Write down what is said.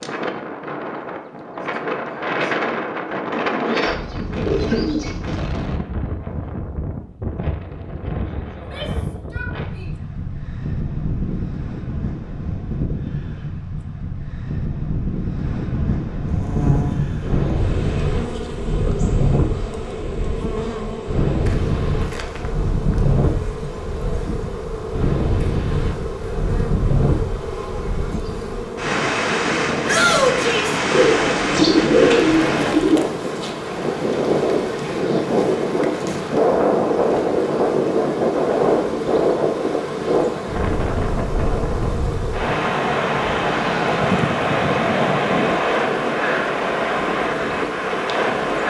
(no speech)